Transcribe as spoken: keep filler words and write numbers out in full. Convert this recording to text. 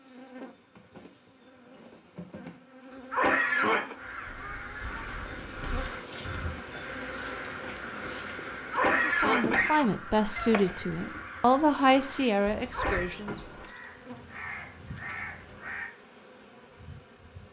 Find the climate best suited to it. All the High Sierra excursions